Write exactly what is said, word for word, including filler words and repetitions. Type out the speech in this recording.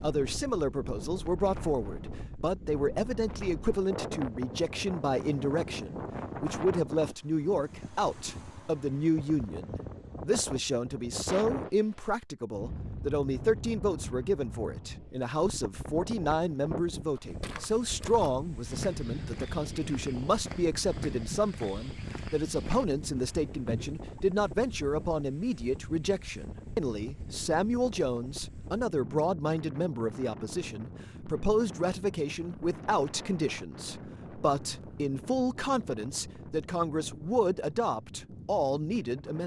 Other similar proposals were brought forward, but they were evidently equivalent to rejection by indirection, which would have left New York out of the new Union. This was shown to be so impracticable that only thirteen votes were given for it, in a House of forty-nine members voting. So strong was the sentiment that the Constitution must be accepted in some form that its opponents in the state convention did not venture upon immediate rejection. Finally, Samuel Jones, another broad-minded member of the opposition, proposed ratification without conditions, but in full confidence that Congress would adopt all needed amendments.